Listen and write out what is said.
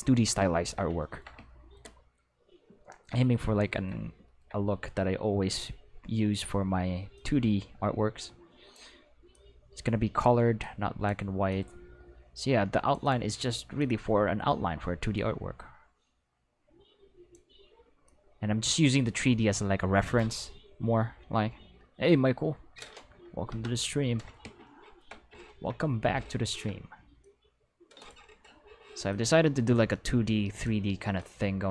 2D stylized artwork. Aiming for like a look that I always use for my 2D artworks. It's gonna be colored, not black and white. So yeah, the outline is just really for an outline for a 2D artwork. And I'm just using the 3D as like a reference more. Like, hey Michael, welcome to the stream. Welcome back to the stream. So I've decided to do like a 2D, 3D kind of thing going